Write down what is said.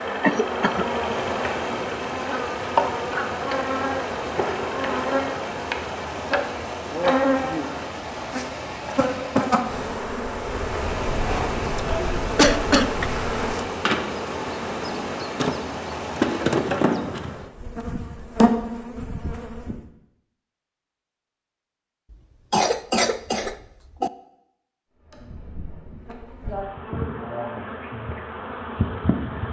(no speech)